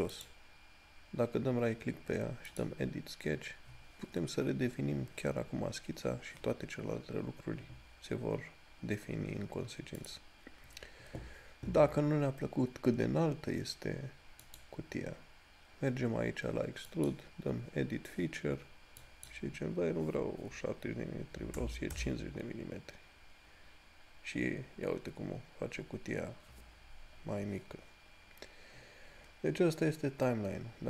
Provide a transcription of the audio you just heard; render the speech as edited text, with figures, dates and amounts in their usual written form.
Dacă dăm right click pe ea și dăm edit sketch, putem să redefinim chiar acum schița și toate celelalte lucruri se vor defini în consecință. Dacă nu ne-a plăcut cât de înaltă este cutia, mergem aici la extrude, dăm edit feature și zicem, băi, nu vreau 70 de mm, vreau să fie 50 de mm. Și ia uite cum o face cutia mai mică. Deci asta este timeline.